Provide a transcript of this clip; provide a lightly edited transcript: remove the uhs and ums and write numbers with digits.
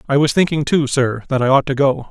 I was thinking too, sir, that I ought to go.